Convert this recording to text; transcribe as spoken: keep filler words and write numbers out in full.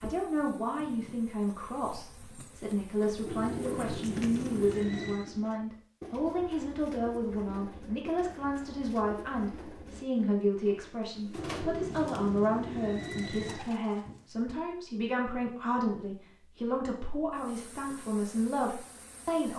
"I don't know why you think I'm cross," said Nicholas, replying to the question he knew was in his wife's mind. Holding his little girl with one arm, Nicholas glanced at his wife and, seeing her guilty expression, put his other arm around her and kissed her hair. Sometimes he began praying ardently. He longed to pour out his thankfulness and love. Saying